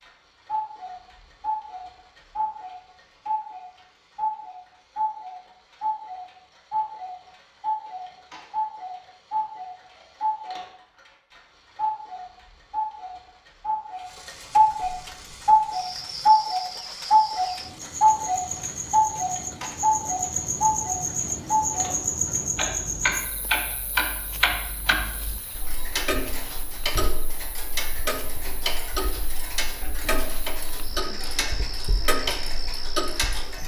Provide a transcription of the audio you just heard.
(no speech)